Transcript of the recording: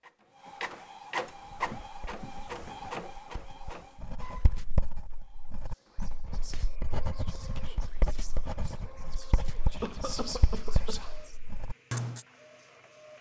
(no speech)